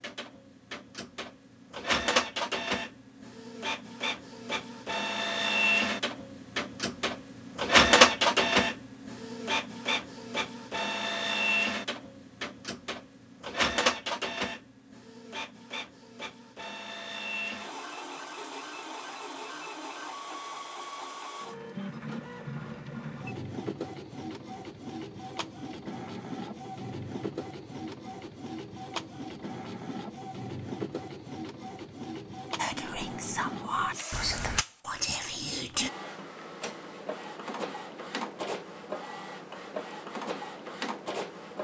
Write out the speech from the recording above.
Murdering someone, whatever you do.